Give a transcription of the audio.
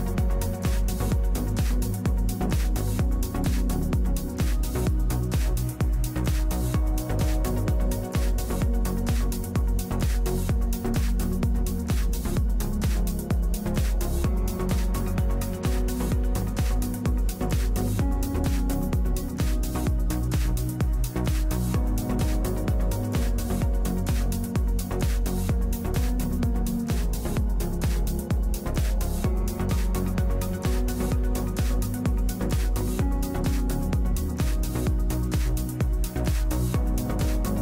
(no speech)